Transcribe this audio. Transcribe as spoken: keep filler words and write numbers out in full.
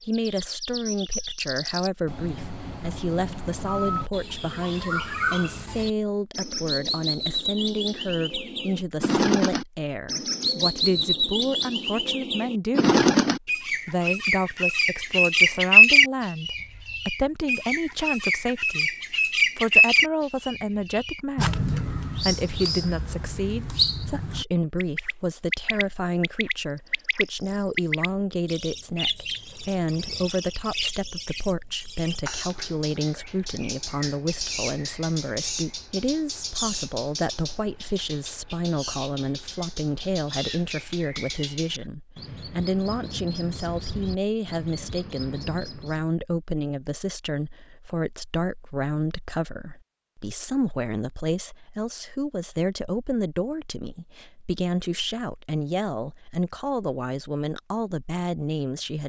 He made a stirring picture, however brief, as he left the solid porch behind him and sailed upward on an ascending curve into the sunlit air. What did the poor unfortunate men do? They doubtless explored the surrounding land, attempting any chance of safety, for the admiral was an energetic man, and if he did not succeed... Such, in brief, was the terrifying creature which now elongated its neck, and, over the top step of the porch, bent a calculating scrutiny upon the wistful and slumberous Duke. It is possible that the white fish's spinal column and flopping tail had interfered with his vision, and in launching himself he may have mistaken the dark round opening of the cistern for its dark round cover. Be somewhere in the place, else who was there to open the door to me? Began to shout and yell and call the wise woman all the bad names she had